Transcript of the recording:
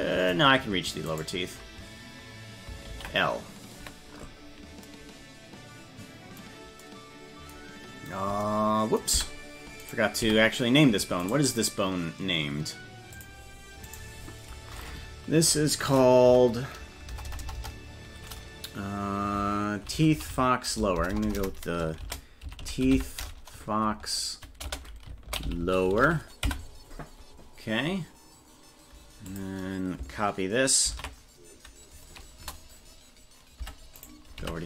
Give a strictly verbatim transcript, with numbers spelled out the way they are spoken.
Uh, no, I can reach the lower teeth. L. Uh, whoops. Forgot to actually name this bone. What is this bone named? This is called... Uh, Teeth Fox Lower. I'm going to go with the Teeth Fox Lower. Okay. And then copy this. Go over to